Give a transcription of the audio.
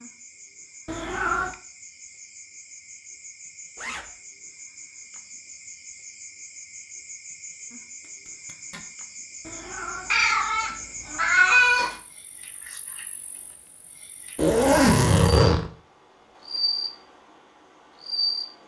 (no speech)